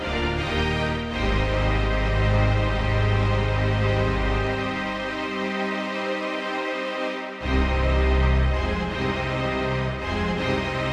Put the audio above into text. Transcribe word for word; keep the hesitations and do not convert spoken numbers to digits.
(no speech)